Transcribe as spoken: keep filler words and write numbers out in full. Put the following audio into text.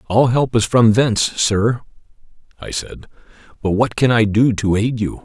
"All help is from thence, sir," I said. "But what can I do to aid you?"